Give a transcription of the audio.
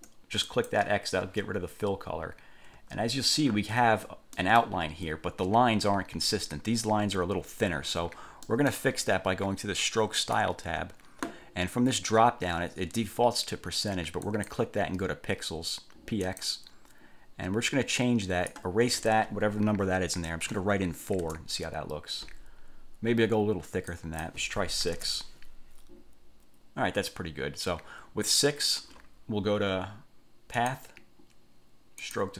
just click that X, that'll get rid of the fill color. And as you'll see, we have an outline here, but the lines aren't consistent. These lines are a little thinner, so we're going to fix that by going to the Stroke Style tab. And from this drop down, it defaults to percentage, but we're going to click that and go to pixels, PX. And we're just going to change that, erase that, whatever number that is in there. I'm just going to write in 4 and see how that looks. Maybe I'll go a little thicker than that. Let's try 6. All right, that's pretty good. So with 6, we'll go to Path, Stroke to